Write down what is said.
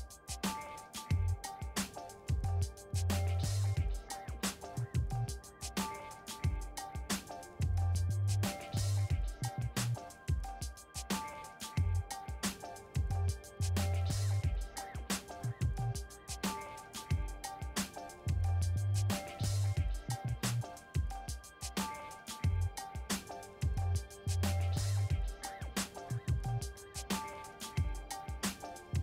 (no speech)